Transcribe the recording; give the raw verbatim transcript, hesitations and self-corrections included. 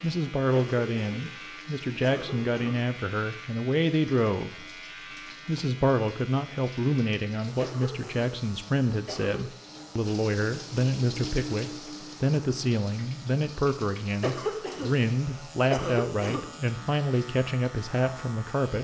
Missus Bartle got in. Mister Jackson got in after her, and away they drove. Missus Bartle could not help ruminating on what Mister Jackson's friend had said. Little lawyer, then at Mister Pickwick, then at the ceiling, then at Perker again, grinned, laughed outright, and finally catching up his hat from the carpet,